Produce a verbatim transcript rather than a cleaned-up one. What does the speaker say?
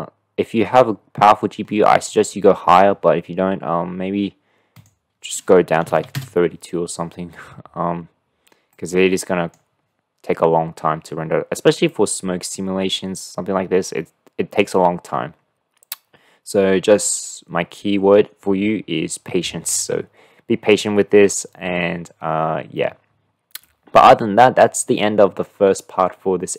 if you have a powerful G P U, I suggest you go higher, but if you don't, um, maybe just go down to like thirty-two or something, um, because it is gonna take a long time to render, especially for smoke simulations, something like this. It it takes a long time. So just my keyword for you is patience. So be patient with this, and uh, yeah. But other than that, that's the end of the first part for this